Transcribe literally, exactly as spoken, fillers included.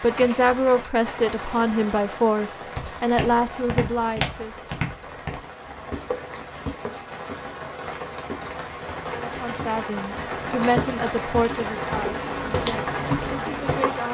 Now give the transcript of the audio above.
but Genzaburô pressed it upon him by force, and at last he was obliged to set upon Sazin, who met him at the porch of his house, and said, "This is a great